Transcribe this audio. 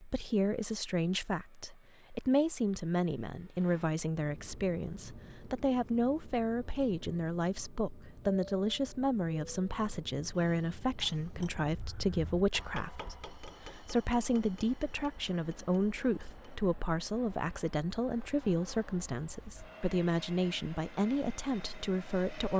But here is a strange fact. It may seem to many men, in revising their experience, that they have no fairer page in their life's book than the delicious memory of some passages wherein affection contrived to give a witchcraft, surpassing the deep attraction of its own truth to a parcel of accidental and trivial circumstances, for the imagination by any attempt to refer it to